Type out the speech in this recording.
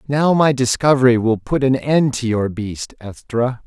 Now my discovery will put an end to your beast, Ethra.